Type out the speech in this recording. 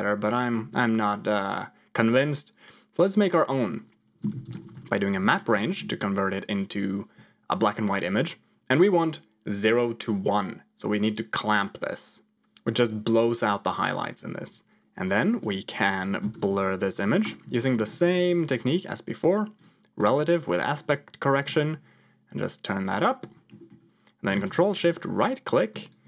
better, but I'm not convinced. So let's make our own by doing a map range to convert it into a black and white image. And we want 0 to 1. So we need to clamp this, which just blows out the highlights in this. And then we can blur this image using the same technique as before, relative with aspect correction, and just turn that up. And then Control-Shift right-click